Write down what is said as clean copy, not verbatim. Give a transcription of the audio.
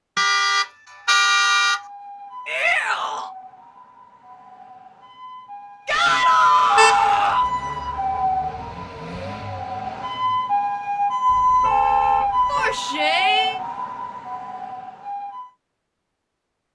Shame!